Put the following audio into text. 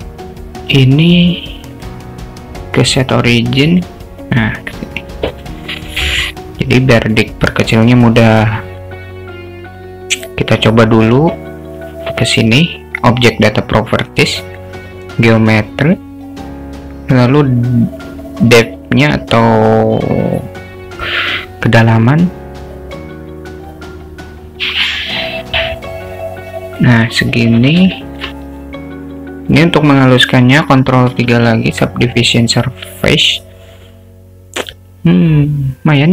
Ini ke set origin. Nah, jadi biar diperkecilnya mudah, kita coba dulu ke sini, object data properties, geometry, lalu depth-nya atau kedalaman. Nah, segini. Ini untuk menghaluskannya, Ctrl 3 lagi, subdivision surface. Lumayan